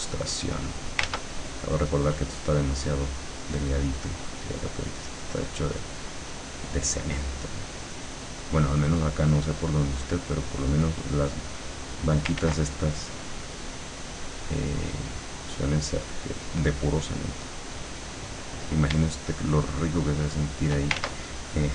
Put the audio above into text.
frustración. Debo recordar que esto está demasiado delgadito y de repente está hecho de cemento. Bueno, al menos acá no sé por dónde esté, pero por lo menos las banquitas estas suelen ser de puro cemento. Imagínate lo rico que se va a sentir ahí